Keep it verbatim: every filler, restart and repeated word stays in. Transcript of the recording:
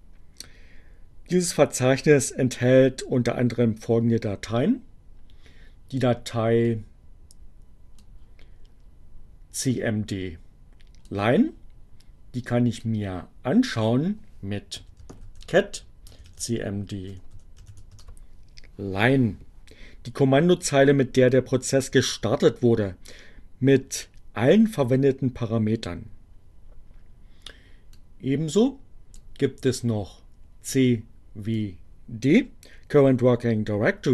Dieses Verzeichnis enthält unter anderem folgende Dateien. Die Datei cmd line, die kann ich mir anschauen mit cat cmd line. Die Kommandozeile, mit der der Prozess gestartet wurde, mit allen verwendeten Parametern. Ebenso gibt es noch cwd, Current Working Directory.